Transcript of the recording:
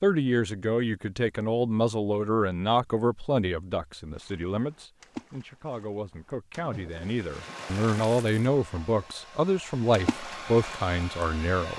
30 years ago, you could take an old muzzleloader and knock over plenty of ducks in the city limits. And Chicago wasn't Cook County then either. Learn all they know from books, others from life. Both kinds are narrow.